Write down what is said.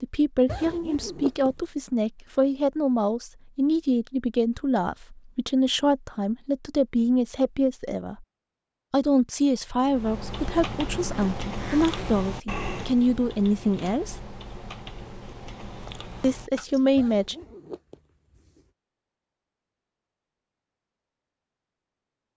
The people, hearing him speak out of his neck, for he had no mouth, immediately began to laugh, which in a short time led to their being as happy as ever. "I don't see as fireworks could help Ojo's uncle," remarked Dorothy. "Can you do anything else?" "Yes, as you may imagine.